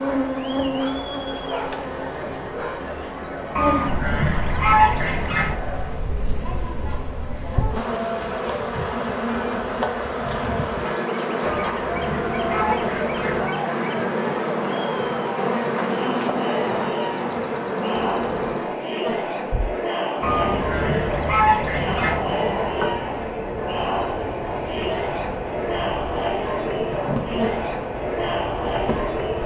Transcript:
(no speech)